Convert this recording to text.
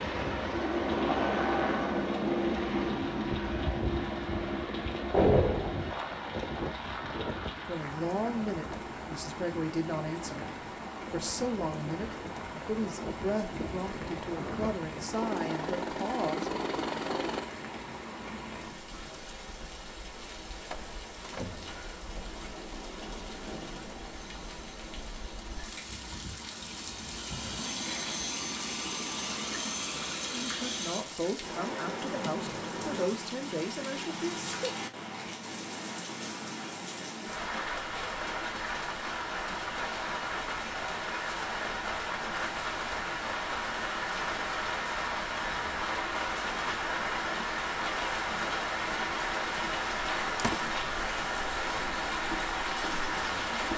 For a long minute Mrs. Greggory did not answer. For so long a minute that Billy's breath dropped into a fluttering sigh, and her paused. We could not both come out to the house for those 10 days, and I should feel sick.